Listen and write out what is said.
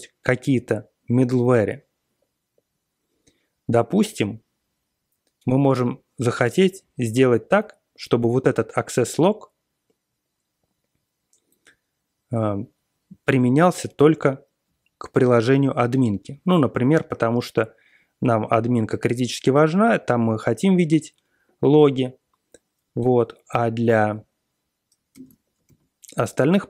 какие-то middleware. Допустим, мы можем захотеть сделать так, чтобы вот этот access log применялся только к приложению админки. Ну, например, потому что нам админка критически важна, там мы хотим видеть логи. Вот. А для остальных